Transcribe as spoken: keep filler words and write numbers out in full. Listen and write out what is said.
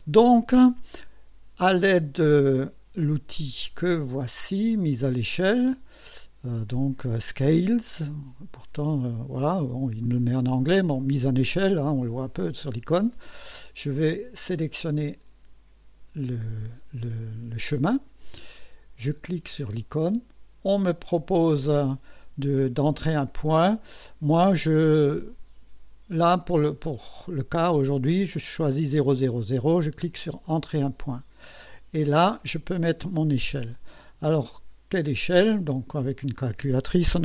Donc, à l'aide de l'outil que voici, mis à l'échelle, euh, donc euh, Scales, pourtant, euh, voilà, bon, il le met en anglais, bon, mise en échelle, hein, on le voit un peu sur l'icône. Je vais sélectionner le, le, le chemin, je clique sur l'icône, on me propose de, d'entrer un point, moi je... Là, pour le, pour le cas aujourd'hui, je choisis zéro zéro zéro, je clique sur Entrer un point. Et là, je peux mettre mon échelle. Alors, quelle échelle? Donc, avec une calculatrice, on